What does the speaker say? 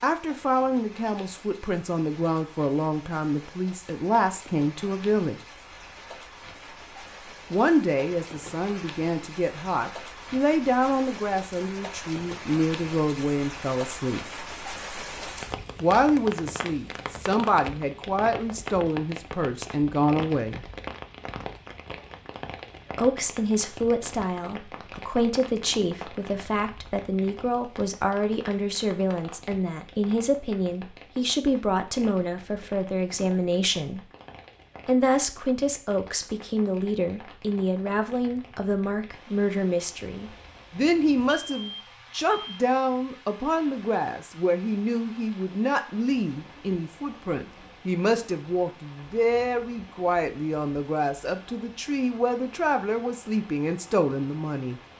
After following the camel's footprints on the ground for a long time, the police at last came to a village. One day, as the sun began to get hot, he lay down on the grass under a tree near the roadway and fell asleep. While he was asleep, somebody had quietly stolen his purse and gone away. Oakes, in his fluent style, acquainted the chief with the fact that the Negro was already under surveillance and that, in his opinion, he should be brought to Mona for further examination. And thus Quintus Oakes became the leader in the unraveling of the Mark murder mystery. Then he must have jumped down upon the grass where he knew he would not leave any footprint. He must have walked very quietly on the grass up to the tree where the traveler was sleeping and stolen the money.